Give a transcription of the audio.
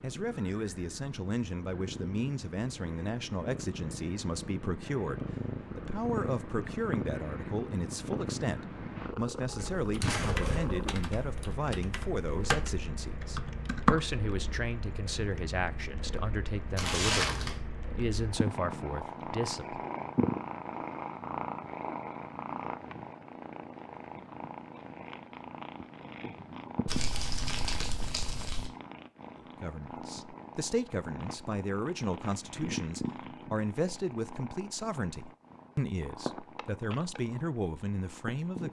As revenue is the essential engine by which the means of answering the national exigencies must be procured, the power of procuring that article in its full extent must necessarily be comprehended in that of providing for those exigencies. A person who is trained to consider his actions, to undertake them deliberately, is in so far forth disciplined. Governments. The state governments, by their original constitutions, are invested with complete sovereignty. Is that there must be interwoven in the frame of the